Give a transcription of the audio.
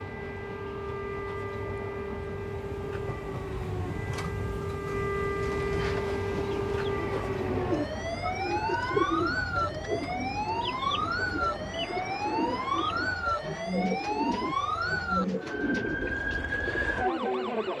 (no speech)